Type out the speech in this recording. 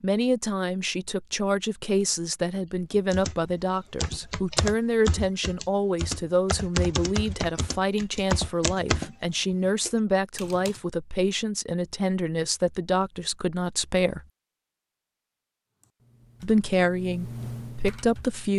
Many a time she took charge of cases that had been given up by the doctors, who turned their attention always to those whom they believed had a fighting chance for life, and she nursed them back to life with a patience and a tenderness that the doctors could not spare. Been carrying, picked up the few